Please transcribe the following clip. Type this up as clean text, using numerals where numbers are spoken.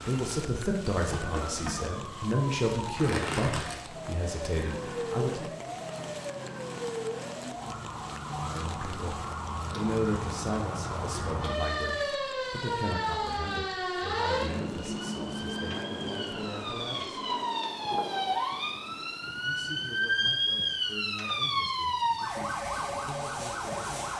In what Sir Philip Darcy policy said, none shall be cured, but, he hesitated, I would... They know that the silence of the spoken language, but they cannot comprehend it. They have the implicit sources they might be going for everywhere else. We see here what might well have occurred in our own history.